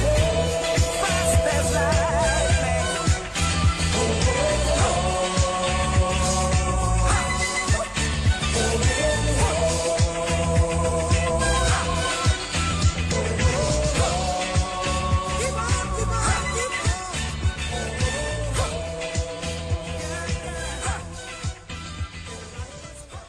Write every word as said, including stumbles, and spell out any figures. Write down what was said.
(no speech)